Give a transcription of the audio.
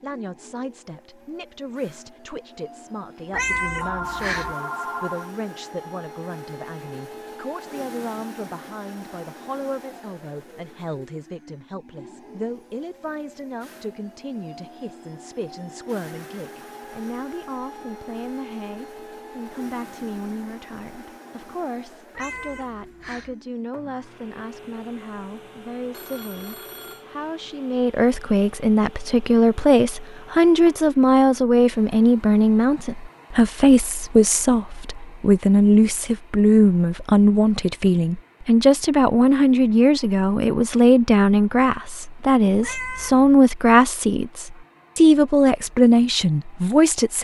Lanyard sidestepped, nipped a wrist, twitched it smartly up between the man's shoulder blades with a wrench that won a grunt of agony, caught the other arm from behind by the hollow of its elbow and held his victim helpless, though ill-advised enough to continue to hiss and spit and squirm and kick. And now be off and play in the hay, and come back to me when you are tired. Of course, after that, I could do no less than ask Madame How, very civilly, how she made earthquakes in that particular place, hundreds of miles away from any burning mountain. Her face was soft, with an elusive bloom of unwanted feeling, and just about 100 years ago it was laid down in grass, that is, sown with grass seeds. Conceivable explanation voiced itself